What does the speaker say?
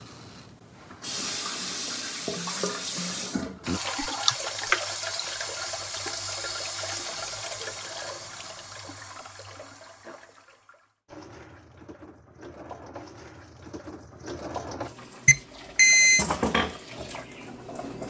(no speech)